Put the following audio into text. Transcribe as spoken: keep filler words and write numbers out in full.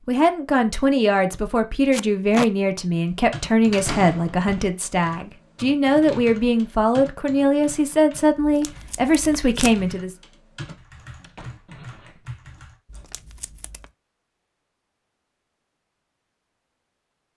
We hadn't gone twenty yards before Peter drew very near to me and kept turning his head like a hunted stag. "Do you know that we are being followed, Cornelius?" he said suddenly. "Ever since we came into this..."